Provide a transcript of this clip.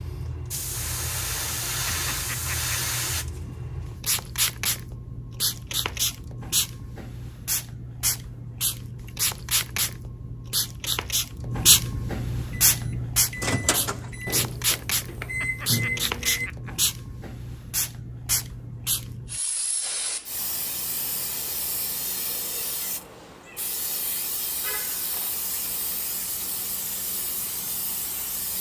(no speech)